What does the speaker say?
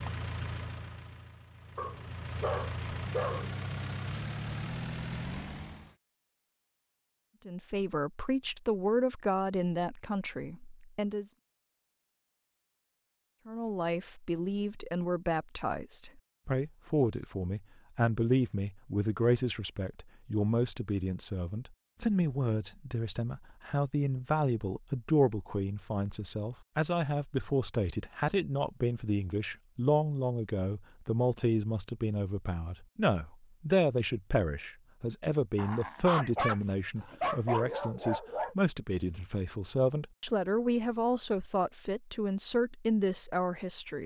In favor preached the word of God in that country, and as eternal life believed and were baptized. Pray forward it for me, and believe me, with the greatest respect, your most obedient servant. Send me word, dearest Emma, how the invaluable, adorable Queen finds herself. As I have before stated, had it not been for the English, long, long ago, the Maltese must have been overpowered. No, there they should perish, has ever been the firm determination of your Excellency's most obedient and faithful servant. Which letter we have also thought fit to insert in this our history.